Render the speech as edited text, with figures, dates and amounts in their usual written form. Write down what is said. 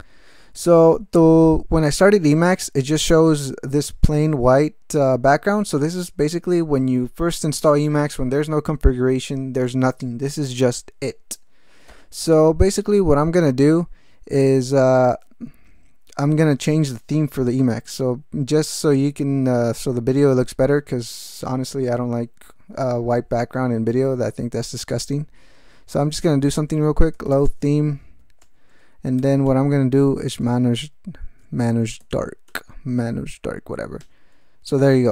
So when I started Emacs, it just shows this plain white background. So this is basically when you first install Emacs, when there's no configuration, there's nothing. This is just it. So basically what I'm gonna do is I'm gonna change the theme for the Emacs. So just so you can so the video looks better, because honestly I don't like white background in video. I think that's disgusting. So I'm just gonna do something real quick. Load theme. And then what I'm gonna do is manage dark, whatever. So there you go.